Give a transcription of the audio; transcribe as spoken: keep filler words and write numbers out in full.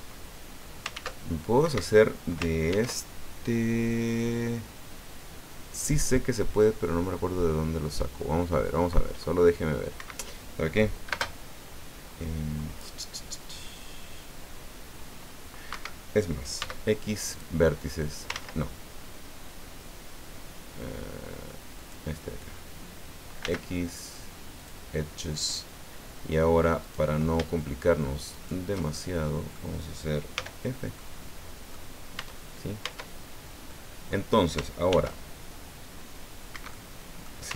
Me puedo deshacer de este... Sí sé que se puede, pero no me recuerdo de dónde lo saco. Vamos a ver, vamos a ver. Solo déjeme ver. ¿Sabe qué? Eh... Es más, X vértices. No. Uh, este de acá. X edges. Y ahora, para no complicarnos demasiado, vamos a hacer F. ¿Sí? Entonces, ahora,